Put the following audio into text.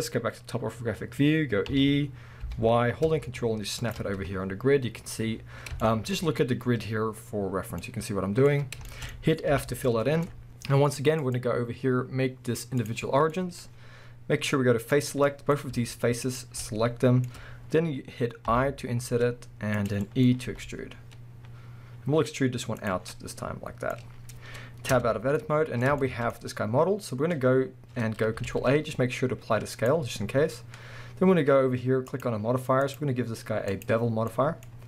Let's go back to top orthographic view, go E, Y, holding control, and just snap it over here on the grid. You can see, just look at the grid here for reference. You can see what I'm doing. Hit F to fill that in. And once again, we're going to go over here, make this individual origins. Make sure we go to face select, both of these faces, select them. Then you hit I to inset it, and then E to extrude. And we'll extrude this one out this time like that. Tab out of edit mode, and now we have this guy modeled. So we're going to go Control A, just make sure to apply the scale just in case. Then we're going to go over here, click on our modifiers. We're going to give this guy a bevel modifier.